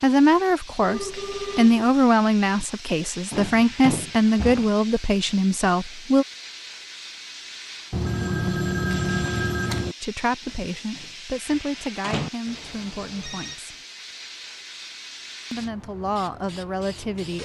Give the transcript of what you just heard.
As a matter of course, in the overwhelming mass of cases, the frankness and the goodwill of the patient himself will to trap the patient, but simply to guide him to important points. The fundamental law of the relativity